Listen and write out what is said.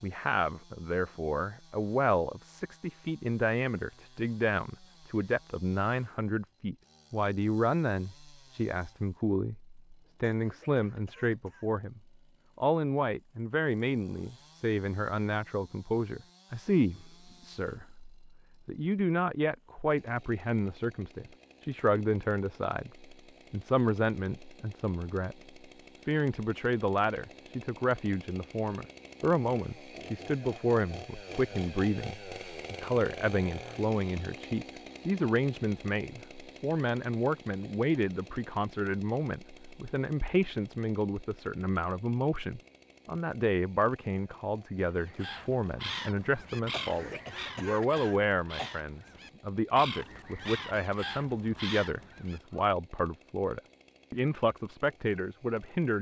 We have, therefore, a well of 60 feet in diameter to dig down to a depth of 900 feet. "Why do you run, then?" she asked him coolly, standing slim and straight before him, all in white and very maidenly, save in her unnatural composure. "I see, sir, that you do not yet quite apprehend the circumstance." She shrugged and turned aside, in some resentment and some regret. Fearing to betray the latter, she took refuge in the former. For a moment she stood before him with quickened breathing, the color ebbing and flowing in her cheeks. These arrangements made, foremen and workmen waited the preconcerted moment with an impatience mingled with a certain amount of emotion. On that day Barbicane called together his foremen and addressed them as follows: "You are well aware, my friends, of the object with which I have assembled you together in this wild part of Florida. The influx of spectators would have hindered